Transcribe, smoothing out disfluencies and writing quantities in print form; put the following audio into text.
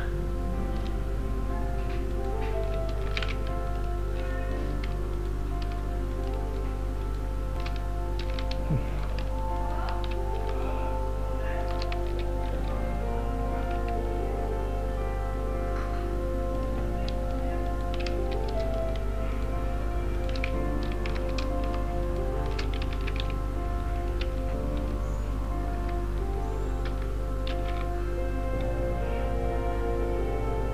(no speech)